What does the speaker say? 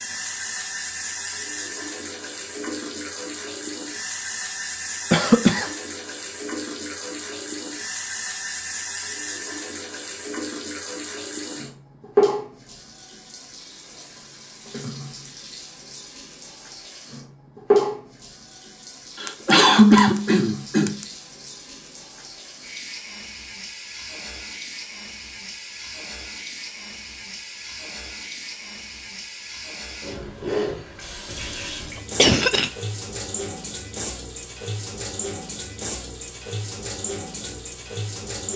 (no speech)